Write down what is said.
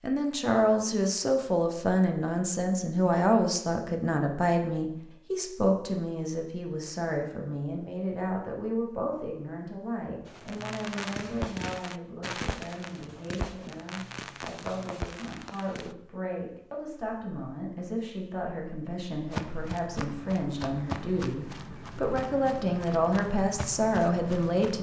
And then Charles, who is so full of fun and nonsense, and who I always thought could not abide me, he spoke to me as if he was sorry for me, and made it out that we were both ignorant alike. And when I remembered how I had looked at them and behaved to them, I felt as if my heart would break. Hilda stopped a moment, as if she thought her confession had perhaps infringed on her duty. But recollecting that all her past sorrow had been laid to